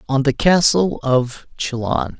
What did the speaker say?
on the castle of Chillon.